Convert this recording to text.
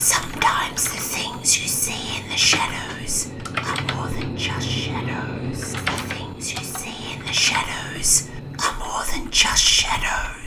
Sometimes the things you see in the shadows are more than just shadows. The things you see in the shadows are more than just shadows.